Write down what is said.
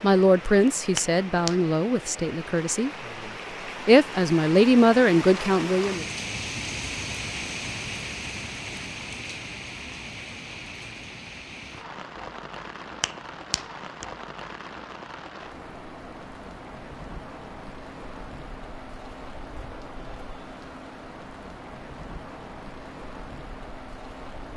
"My Lord Prince," he said, bowing low with stately courtesy, "if, as my Lady Mother and good Count William..."